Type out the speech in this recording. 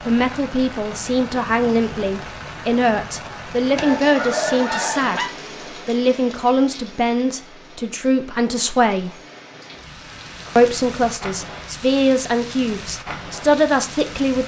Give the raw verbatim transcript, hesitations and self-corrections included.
The metal people seemed to hang limply, inert. The living girders seemed to sag, the living columns to bend, to droop and to sway. Ropes and clusters, spheres and cubes, studded as thickly with